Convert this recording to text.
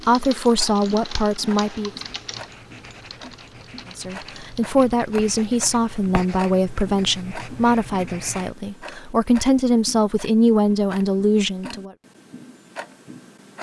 Author foresaw what parts might be cancer, and for that reason he softened them by way of prevention, modified them slightly, or contented himself with innuendo and allusion to what